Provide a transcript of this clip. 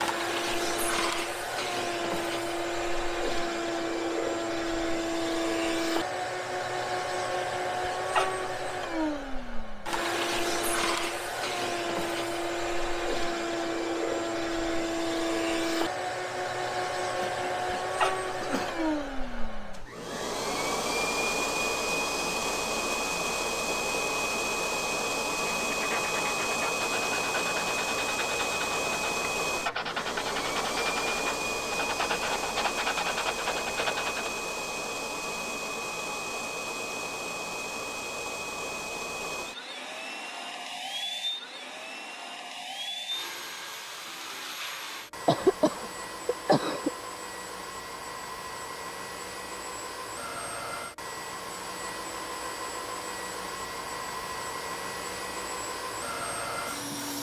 (no speech)